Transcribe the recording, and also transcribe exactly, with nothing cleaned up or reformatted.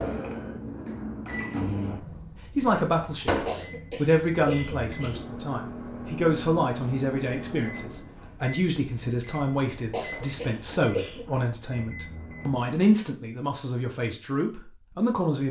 He's like a battleship, with every gun in place most of the time. He goes for light on his everyday experiences, and usually considers time wasted that is spent solely on entertainment. Mind, and instantly the muscles of your face droop, and the corners of your